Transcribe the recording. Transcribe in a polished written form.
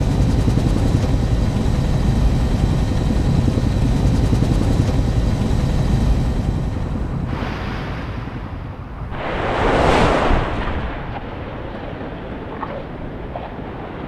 (no speech)